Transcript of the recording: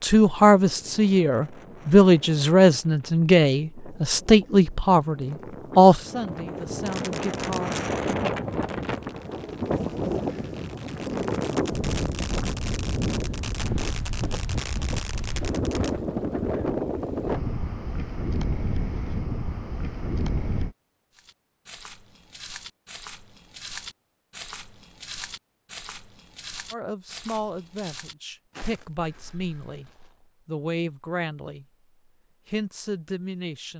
2 harvests a year, village is resonant and gay, a stately poverty. All Sunday the sound of guitar. Of small advantage, pick bites meanly, the wave grandly, hints a diminution.